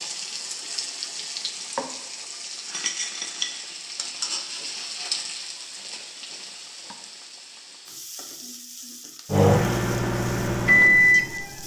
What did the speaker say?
(no speech)